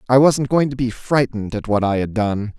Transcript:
I wasn't going to be frightened at what I had done.